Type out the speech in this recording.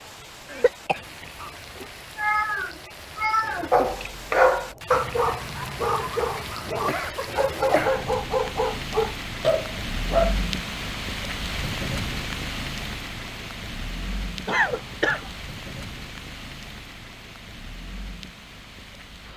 (no speech)